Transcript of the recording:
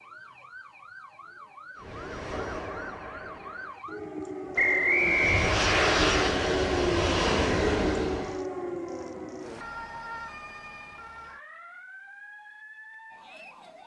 (no speech)